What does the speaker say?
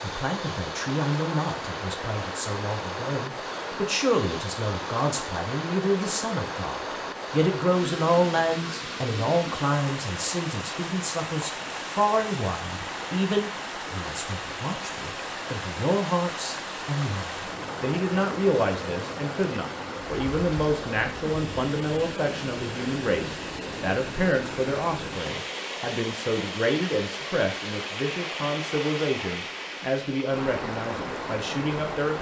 I planted that tree, I know not. It was planted so long ago, but surely it is none of God's planting, neither the Son of God. Yet it grows in all lands, and in all climes, and sends its hidden suckers far and wide, even, you must be watchful, into your hearts and mine. But he did not realize this, and could not, for even the most natural and fundamental affection of the human race, that of parents for their offspring, had been so degraded and suppressed in its vicious Han civilization as to be unrecognizable. By shooting up their